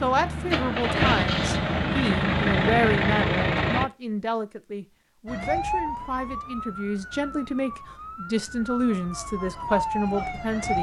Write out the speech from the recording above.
So at favorable times, he, in a wary manner and not indelicately, would venture in private interviews gently to make distant allusions to this questionable propensity.